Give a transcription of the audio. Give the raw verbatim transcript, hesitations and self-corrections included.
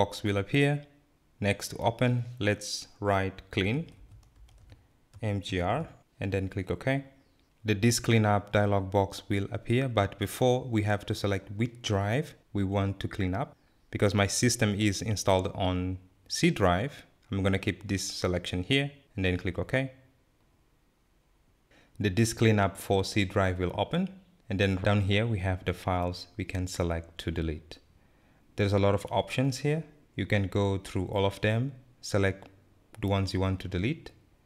box will appear. Next, to open, let's write clean mgr and then click OK. The disk cleanup dialog box will appear, but before we have to select which drive we want to clean up. Because my system is installed on C drive, I'm going to keep this selection here and then click OK. The disk cleanup for C drive will open, and then down here we have the files we can select to delete. There's a lot of options here. You can go through all of them, select the ones you want to delete,